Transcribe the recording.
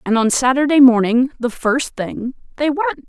And on Saturday morning, the first thing, they won.